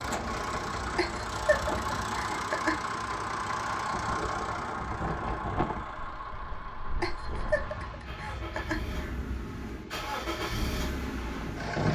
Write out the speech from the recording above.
(no speech)